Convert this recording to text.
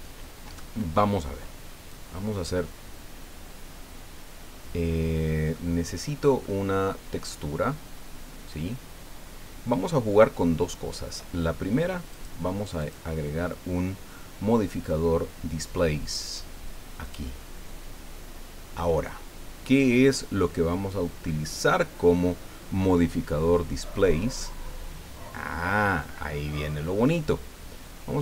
Vamos a ver. Vamos a hacer... necesito una textura, ¿sí? Vamos a jugar con dos cosas. La primera, vamos a agregar un modificador displays aquí. Ahora, ¿qué es lo que vamos a utilizar como modificador displays? Ahí viene lo bonito.